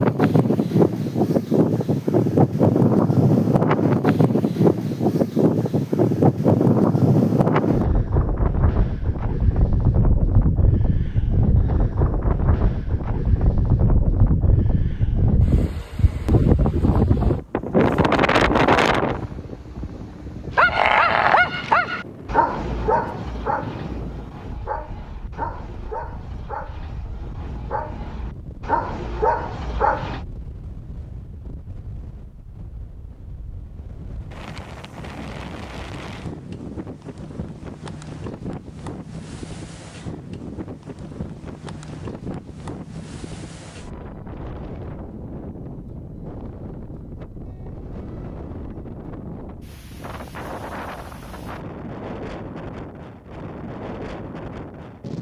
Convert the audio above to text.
(no speech)